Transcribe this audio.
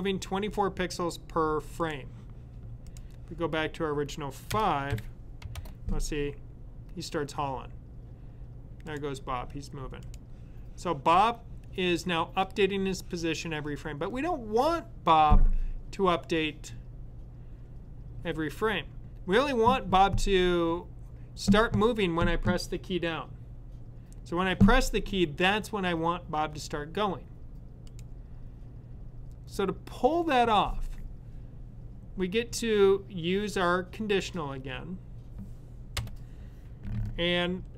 moving 24 pixels per frame. If we go back to our original 5, let's see, he starts hauling. There goes Bob, he's moving. So Bob is now updating his position every frame, but we don't want Bob to update every frame. We only want Bob to start moving when I press the key down. So when I press the key, that's when I want Bob to start going. So to pull that off, we get to use our conditional again. And